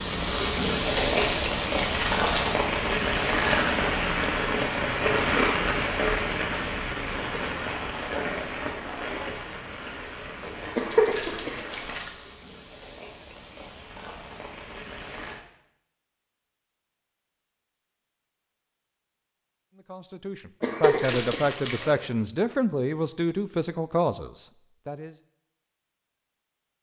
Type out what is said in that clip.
The Constitution. The fact that it affected the sections differently was due to physical causes. That is,